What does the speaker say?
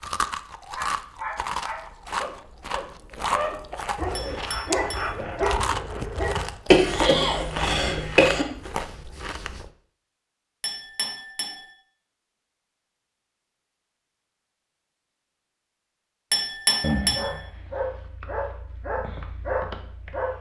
(no speech)